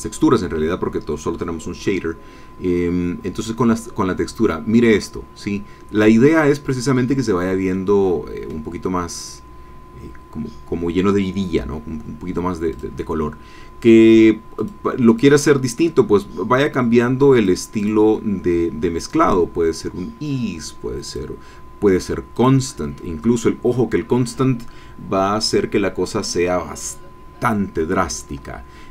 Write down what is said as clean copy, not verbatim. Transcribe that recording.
texturas en realidad, porque solo tenemos un shader. Entonces con la textura, mire esto, ¿sí? La idea es precisamente que se vaya viendo un poquito más como lleno de vidilla, ¿no? Un poquito más de color. Que lo quiera hacer distinto, pues vaya cambiando el estilo de mezclado. Puede ser un ease, puede ser constant. Incluso ojo que el constant va a hacer que la cosa sea bastante drástica.